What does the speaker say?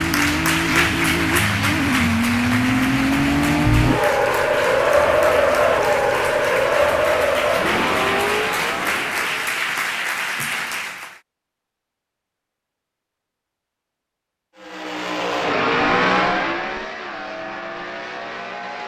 (no speech)